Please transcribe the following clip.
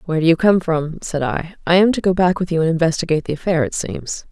"Where do you come from?" said I. "I am to go back with you and investigate the affair, it seems."